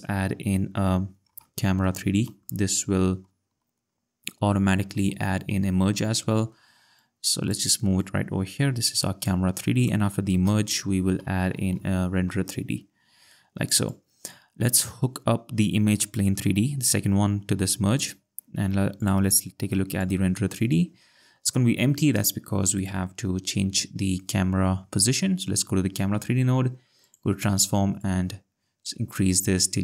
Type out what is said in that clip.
add in a camera 3D. This will automatically add in a merge as well. So let's just move it right over here. This is our camera 3D, and after the merge we will add in a renderer 3D like so. Let's hook up the image plane 3D, the second one, to this merge, and now let's take a look at the renderer 3D. It's going to be empty. That's because we have to change the camera position. So let's go to the camera 3D node, go to transform, and increase this till